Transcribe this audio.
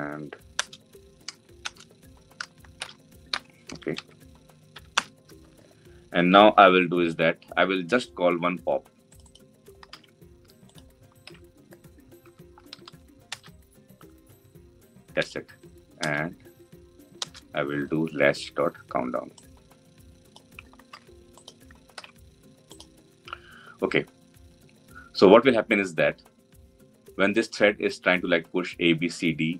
and okay. And now I will do is that I will just call one pop. That's it. And I will do latch.countdown. Okay. So what will happen is that when this thread is trying to like push A, B, C, D